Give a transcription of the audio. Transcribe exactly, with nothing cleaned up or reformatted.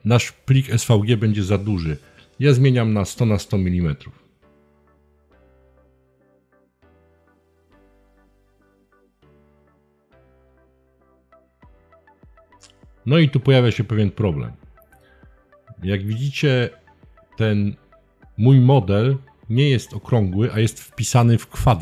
nasz plik S V G będzie za duży. Ja zmieniam na sto na sto milimetrów. No i tu pojawia się pewien problem. Jak widzicie, ten mój model nie jest okrągły, a jest wpisany w kwadrat.